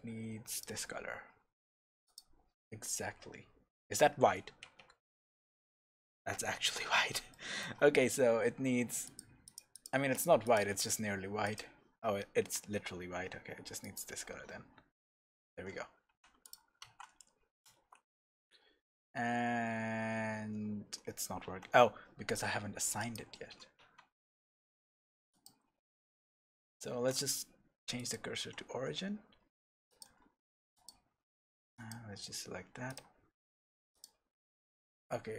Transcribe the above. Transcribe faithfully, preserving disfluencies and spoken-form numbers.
needs this color. Exactly. Is that white? That's actually white. Okay, so it needs, I mean, it's not white, it's just nearly white. Oh, it, it's literally white. Okay, it just needs this color then. There we go. And it's not working. Oh, because I haven't assigned it yet. So let's just change the cursor to origin. Uh, let's just select that. Okay,